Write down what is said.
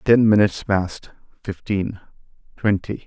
10 minutes past, 15, 20.